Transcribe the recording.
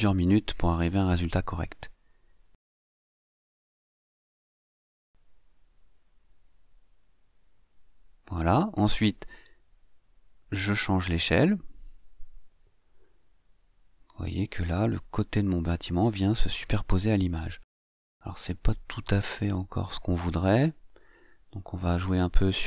plusieurs minutes pour arriver à un résultat correct. Voilà, ensuite je change l'échelle. Vous voyez que là, le côté de mon bâtiment vient se superposer à l'image. Alors c'est pas tout à fait encore ce qu'on voudrait, donc on va jouer un peu sur